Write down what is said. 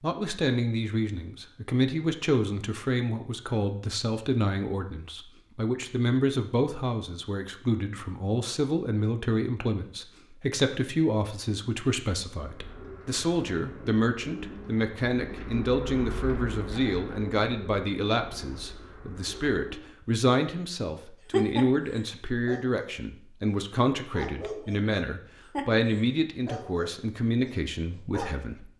Notwithstanding these reasonings, a committee was chosen to frame what was called the Self-Denying Ordinance, by which the members of both houses were excluded from all civil and military employments, except a few offices which were specified. The soldier, the merchant, the mechanic, indulging the fervours of zeal and guided by the elapses of the spirit, resigned himself to an inward and superior direction, and was consecrated, in a manner, by an immediate intercourse and communication with heaven.